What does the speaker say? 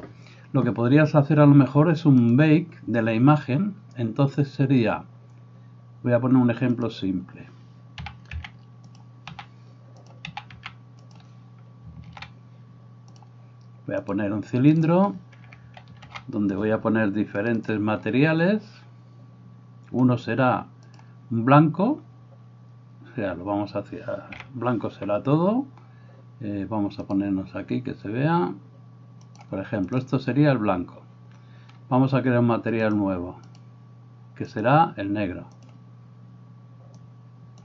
lo que podrías hacer a lo mejor es un bake de la imagen. Entonces sería, voy a poner un ejemplo simple. Voy a poner un cilindro donde voy a poner diferentes materiales. Uno será un blanco, o sea, lo vamos hacia blanco será todo. Vamos a ponernos aquí que se vea. Por ejemplo, esto sería el blanco. Vamos a crear un material nuevo, que será el negro.